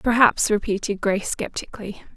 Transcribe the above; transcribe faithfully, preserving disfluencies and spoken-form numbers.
"Perhaps," repeated Grace sceptically.